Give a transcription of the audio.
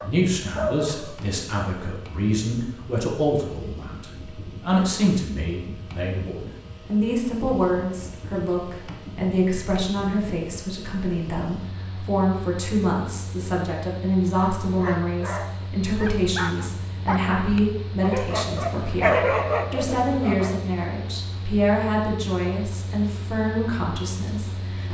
New standards, this advocate reasoned, were to alter all that, and it seemed to me they would. And these simple words, her look, and the expression on her face which accompanied them, formed for 2 months the subject of inexhaustible memories, interpretations, and happy meditations for Pierre. After 7 years of marriage, Pierre had the joyous and firm consciousness